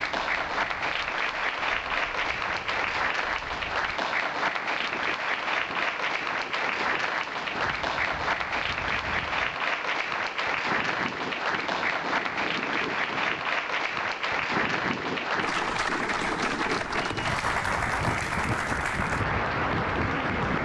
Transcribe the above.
(no speech)